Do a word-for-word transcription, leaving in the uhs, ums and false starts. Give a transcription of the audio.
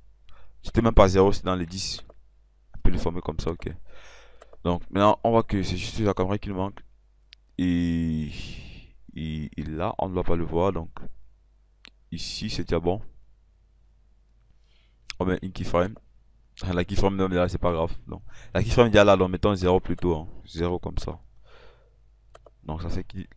C'était même pas zéro, c'était dans les dix. On peut le former comme ça, ok. Donc maintenant on voit que c'est juste la caméra qui nous manque. Et, et, et là on ne doit pas le voir, donc ici c'est déjà bon. On met une keyframe. La keyframe non, mais là c'est pas grave. Donc la keyframe est déjà là, donc mettons zéro plutôt, hein. zéro comme ça. Donc ça c'est